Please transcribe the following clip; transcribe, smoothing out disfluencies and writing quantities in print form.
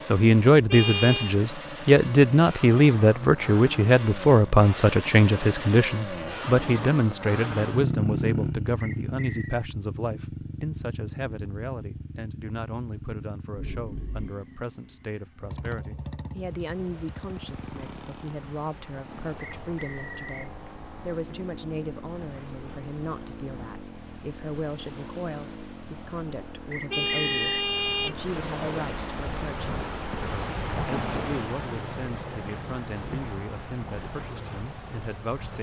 So he enjoyed these advantages, yet did not he leave that virtue which he had before upon such a change of his condition, but he demonstrated that wisdom was able to govern the uneasy passions of life, in such as have it in reality, and do not only put it on for a show under a present state of prosperity. He had the uneasy consciousness that he had robbed her of perfect freedom yesterday. There was too much native honor in him for him not to feel that, if her will should recoil, his conduct would have been odious, and she would have a right to reproach him. As to do what would tend to the affront and injury of him that purchased him, and had vouchsafed